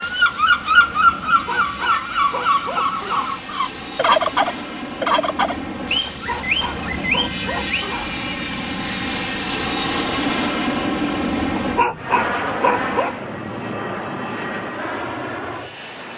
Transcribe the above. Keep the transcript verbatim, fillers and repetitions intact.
(no speech)